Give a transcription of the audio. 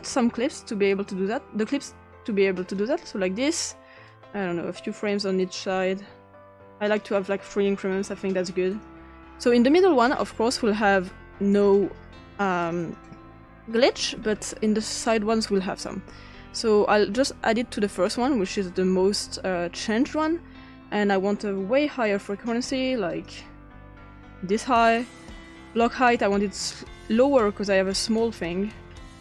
some clips to be able to do that. The clips to be able to do that. So like this, I don't know, a few frames on each side. I like to have like 3 increments, I think that's good. So in the middle one, of course, we'll have no glitch, but in the side ones we'll have some. So I'll just add it to the first one, which is the most changed one, and I want a way higher frequency, like this high. Block height, I want it lower because I have a small thing,